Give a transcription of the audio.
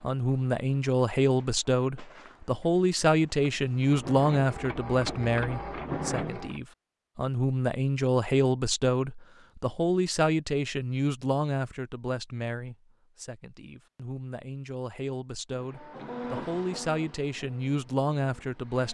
on whom the angel hail bestowed, the holy salutation used long after to blessed Mary, second Eve, on whom the angel hail bestowed, the holy salutation used long after to blessed Mary, second Eve, on whom the angel hail bestowed, the holy salutation used long after to blessed